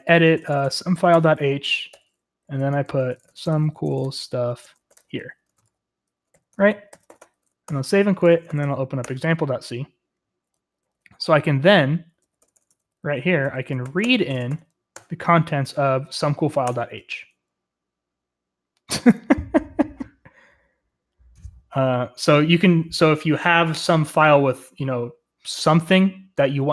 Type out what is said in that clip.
edit some file.h, and then I put some cool stuff here, right? And I'll save and quit, and then I'll open up example.c. So I can then, right here, I can read in the contents of somecoolfile.h. So if you have some file with, something that you want